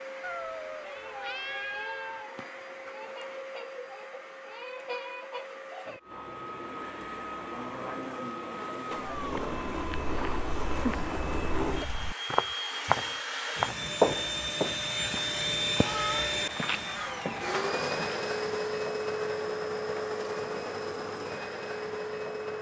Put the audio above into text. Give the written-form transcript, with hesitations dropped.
(no speech)